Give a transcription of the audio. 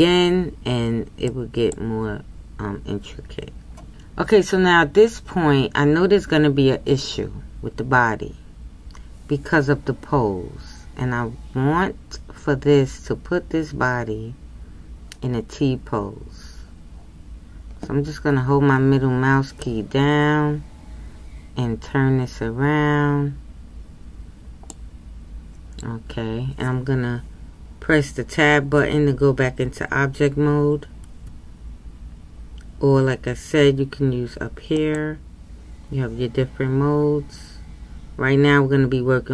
again, and it will get more intricate. Okay, so now at this point, I know there's going to be an issue with the body because of the pose. And I want for this to put this body in a T pose. So I'm just going to hold my middle mouse key down and turn this around. Okay, and I'm going to press the tab button to go back into object mode. Or like I said, you can use up here. You have your different modes. Right now we're going to be working